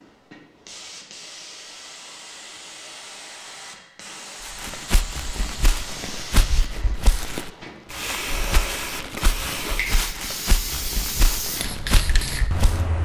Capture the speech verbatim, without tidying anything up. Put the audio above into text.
(no speech)